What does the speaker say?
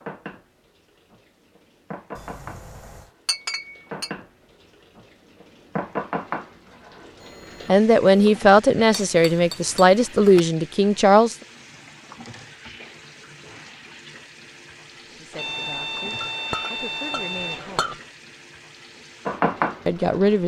And that when he felt it necessary to make the slightest allusion to King Charles, he said to the doctor, I prefer to remain at home. I'd got rid of his